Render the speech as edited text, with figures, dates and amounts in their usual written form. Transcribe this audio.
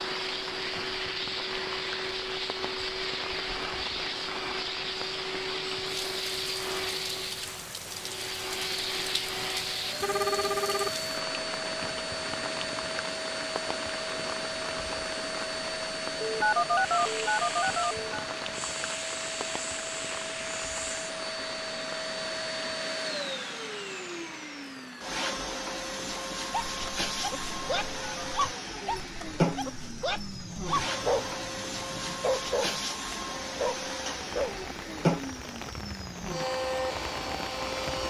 (no speech)